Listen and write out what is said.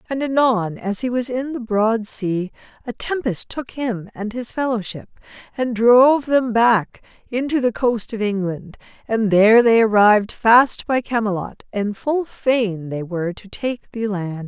And anon, as he was in the broad sea, a tempest took him and his fellowship, and drove them back into the coast of England, and there they arrived fast by Camelot, and full fain they were to take the land.